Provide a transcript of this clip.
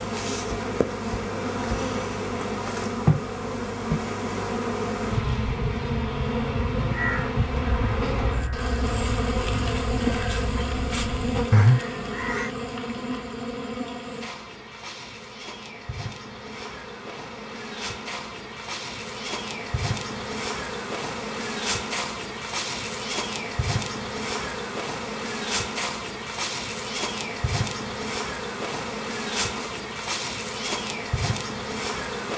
(no speech)